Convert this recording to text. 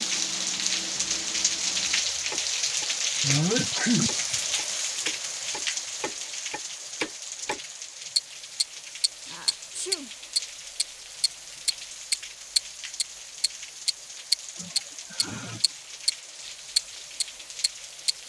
(no speech)